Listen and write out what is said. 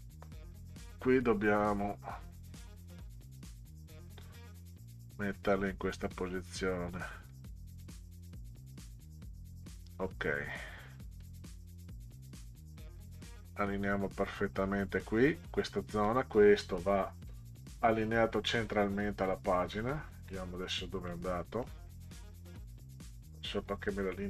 qui dobbiamo metterli in questa posizione. Ok, allineiamo perfettamente qui questa zona. Questo va allineato centralmente alla pagina. Vediamo adesso dove è andato, sopra che me lo